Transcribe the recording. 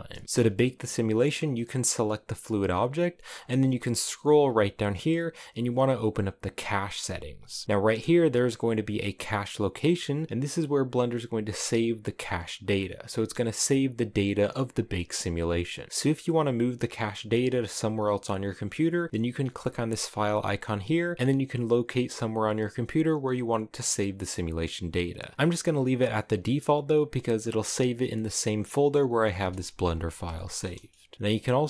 time. So to bake the simulation, you can select the fluid object, and then you can scroll right down here, and you want to open up the cache settings. Now right here, there's going to be a cache location, and this is where Blender is going to save the cache data. So it's going to save the data of the bake simulation. So if you want to move the cache data to somewhere else on your computer, then you can click on this file icon here, and then you can locate somewhere on your computer where you want to save the simulation data. I'm just going to leave it at the default though, because it'll save it in the same folder where I have this Blender file saved. Now you can also